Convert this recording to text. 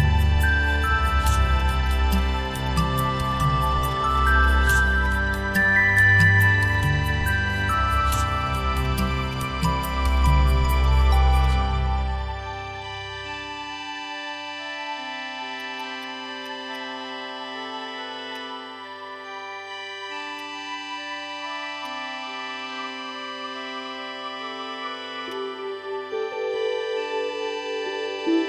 (no speech)